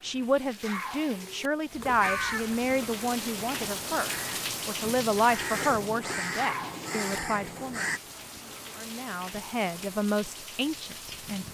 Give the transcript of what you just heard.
She would have been doomed surely to die if she had married the one who wanted her first, or to live a life for her worse than death, he replied formally. You are now the head of a most ancient and